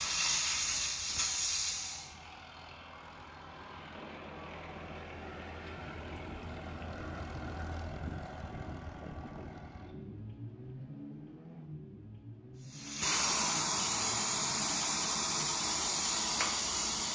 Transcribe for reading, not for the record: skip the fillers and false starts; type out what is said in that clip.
(no speech)